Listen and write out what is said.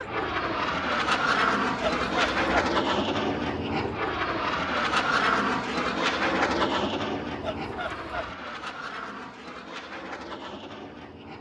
(no speech)